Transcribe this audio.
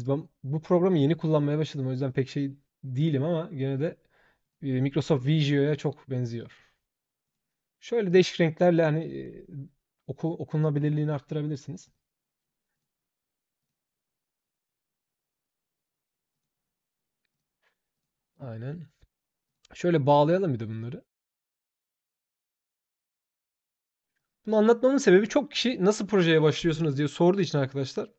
Ben bu programı yeni kullanmaya başladım. O yüzden pek şey değilim ama gene de Microsoft Visio'ya çok benziyor. Şöyle değişik renklerle hani okunabilirliğini arttırabilirsiniz. Aynen. Şöyle bağlayalım bir de bunları. Bunu anlatmamın sebebi çok kişi nasıl projeye başlıyorsunuz diye sorduğu için arkadaşlar.